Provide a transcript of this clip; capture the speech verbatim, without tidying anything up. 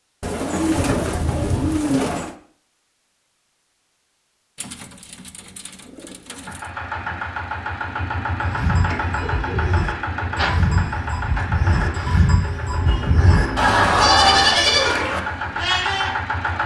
(no speech)